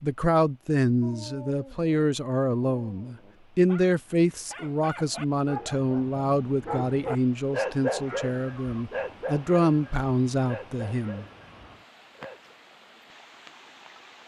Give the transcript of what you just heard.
The crowd thins, the players are alone. In their faith's raucous monotone, loud with gaudy angels, tinsel cherubim, a drum pounds out the hymn.